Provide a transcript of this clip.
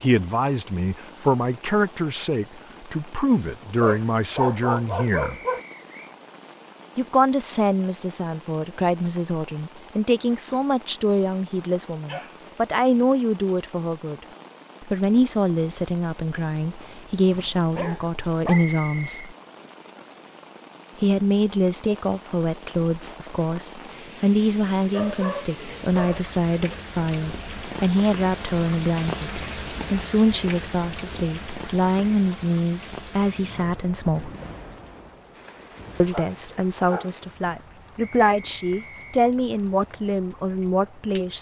He advised me, for my character's sake, to prove it during my sojourn here. "You condescend, Mr. Sandford," cried Mrs. Horton, "in taking so much to a young heedless woman. But I know you do it for her good." But when he saw Liz sitting up and crying, he gave a shout and caught her in his arms. He had made Liz take off her wet clothes, of course, and these were hanging from sticks on either side of the fire, and he had wrapped her in a blanket, and soon she was fast asleep, lying on his knees as he sat and smoked. "Oldest and stoutest of life," replied she, "tell me in what limb or in what place